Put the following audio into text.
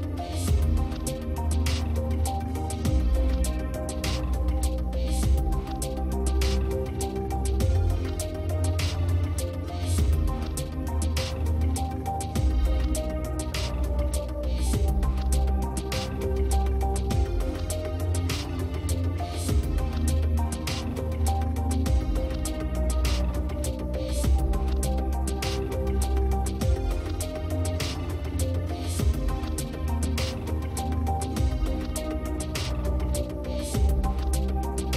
(no speech)